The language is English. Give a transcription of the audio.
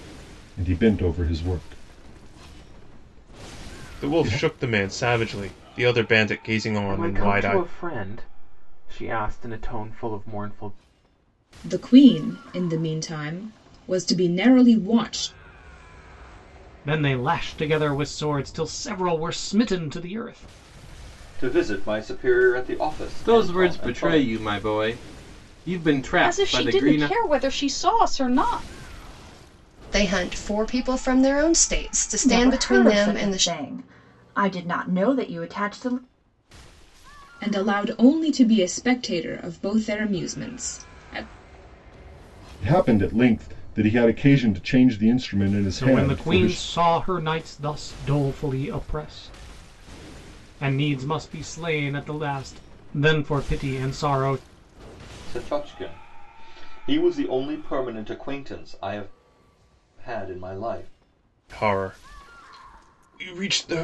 and he bent over his work. The wolf shook the man savagely, the other bandit gazing on in wide-eyed. "Come to a friend?" she asked in a tone full of mournful. The queen, in the meantime, was to be narrowly watched. Then they lashed together with swords till several were smitten to the earth. "To visit my superior at the office." "Those words betray you, my boy. You've been trapped by the green..." As if she didn't care whether she saw us or not. They hunt 4 people from their own states to stand between them and the thing. I did not know that you attached to... And allowed only to be a spectator of both their amusements. It happened at length that he had occasion to change the instrument in his hand. So when the queen saw her knights thus dolefully oppressed, and needs must be slain at the last, then for pity and sorrow... Setochkin. He was the only permanent acquaintance I have had in my life. Horror. "You reached the